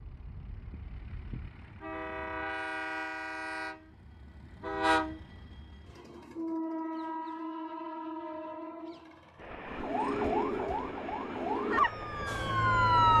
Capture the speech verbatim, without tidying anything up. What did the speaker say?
(no speech)